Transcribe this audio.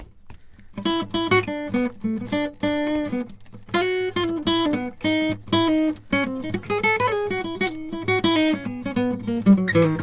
(no speech)